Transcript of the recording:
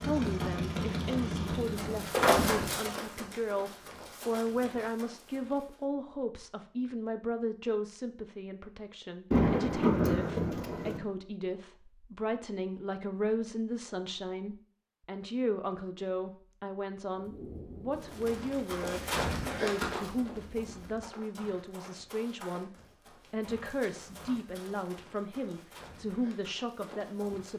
Tell me then, if any support is left for this unhappy girl, or whether I must give up all hopes of even my brother Joe's sympathy and protection." "A detective," echoed Edith, brightening like a rose in the sunshine. "And you, Uncle Joe," I went on, "what were your words?" Those to whom the face thus revealed was a strange one, and a curse deep and loud from him to whom the shock of that moment's